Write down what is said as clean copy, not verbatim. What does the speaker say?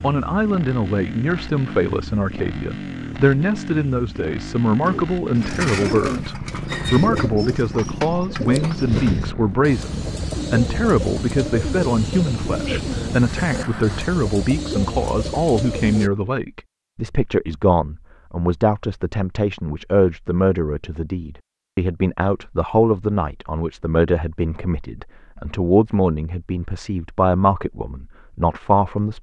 On an island in a lake near Stymphalus in Arcadia, there nested in those days some remarkable and terrible birds. Remarkable because their claws, wings, and beaks were brazen, and terrible because they fed on human flesh and attacked with their terrible beaks and claws all who came near the lake. This picture is gone, and was doubtless the temptation which urged the murderer to the deed. He had been out the whole of the night on which the murder had been committed, and towards morning had been perceived by a market woman not far from the spot.